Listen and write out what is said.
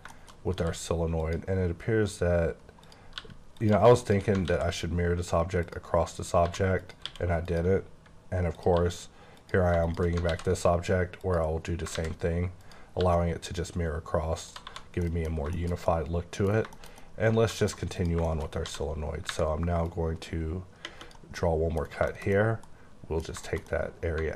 with our solenoid, and it appears that, you know, I was thinking that I should mirror this object across this object, and I didn't. And of course, here I am bringing back this object where I'll do the same thing, allowing it to just mirror across, giving me a more unified look to it. And let's just continue on with our solenoid. So I'm now going to draw one more cut here. We'll just take that area